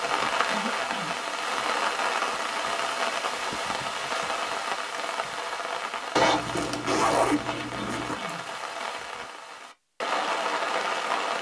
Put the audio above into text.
(no speech)